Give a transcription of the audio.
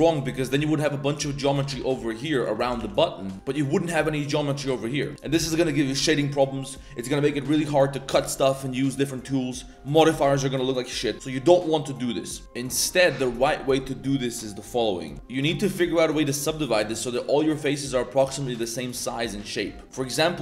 wrong, because then you would have a bunch of geometry over here around the button, but you wouldn't have any geometry over here. And this is going to give you shading problems. It's going to make it really hard to cut stuff and use different tools. Modifiers are going to look like shit. So you don't want to do this. Instead, the right way to do this is the following. You need to figure out a way to subdivide this so that all your faces are approximately the same size and shape. For example,